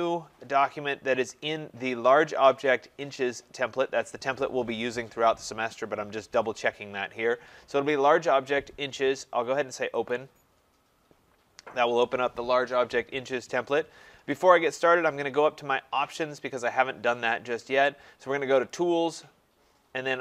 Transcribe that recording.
the document that is in the large object inches template. That's the template we'll be using throughout the semester, but I'm just double checking that here. So it'll be large object inches. I'll go ahead and say open. That will open up the large object inches template. Before I get started, I'm going to go up to my options because I haven't done that just yet. So we're going to go to Tools, and then